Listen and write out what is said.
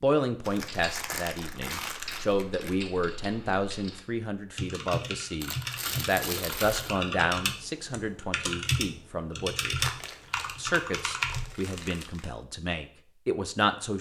boiling point test that evening showed that we were 10,300 feet above the sea, and that we had thus gone down 620 feet from the butchery. Circuits we had been compelled to make. It was not so